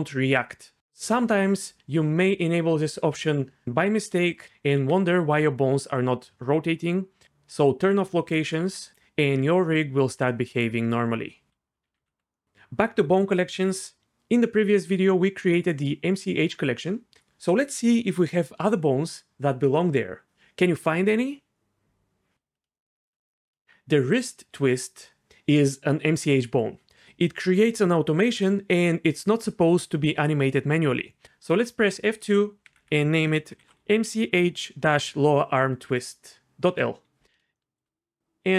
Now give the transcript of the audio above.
react. Sometimes you may enable this option by mistake and wonder why your bones are not rotating. So turn off locations and your rig will start behaving normally. Back to bone collections. In the previous video, we created the MCH collection. So let's see if we have other bones that belong there. Can you find any? The wrist twist is an MCH bone. It creates an automation and it's not supposed to be animated manually. So let's press F2 and name it MCH-lower arm twist.L.